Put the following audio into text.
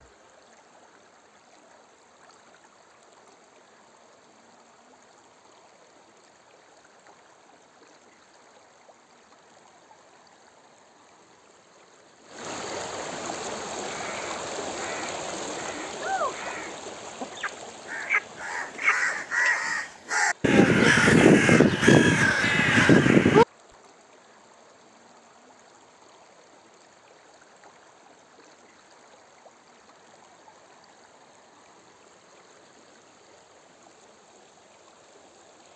(no speech)